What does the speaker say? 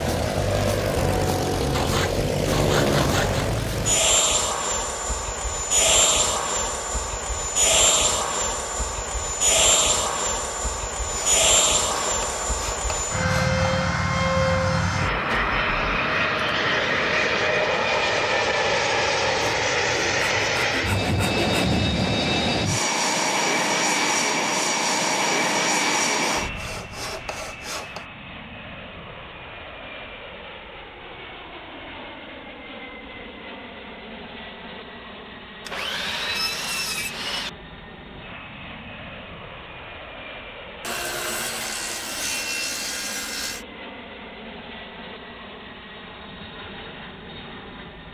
(no speech)